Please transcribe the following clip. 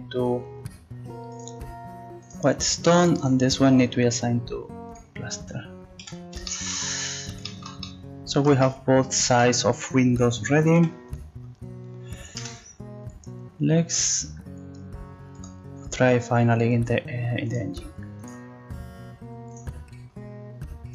to white stone, and this one need to be assigned to plaster. So we have both sides of windows ready. Let's try finally in the engine.